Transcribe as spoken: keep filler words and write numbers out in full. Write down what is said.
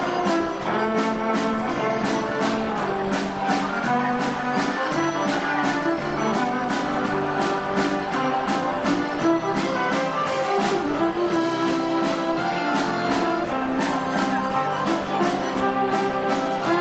(no speech)